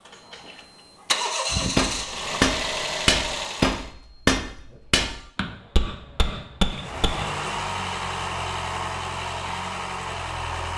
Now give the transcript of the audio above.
(no speech)